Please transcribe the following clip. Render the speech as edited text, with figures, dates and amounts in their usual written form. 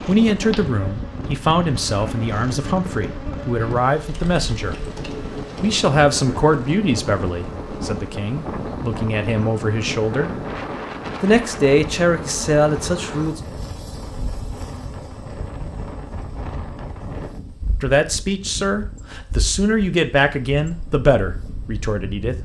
When he entered the room, he found himself in the arms of Humphrey, who had arrived with the messenger. "We shall have some court beauties, Beverly," said the king, looking at him over his shoulder. The next day, Cherokee sailed at such routes. After that speech, sir, the sooner you get back again, the better, retorted Edith.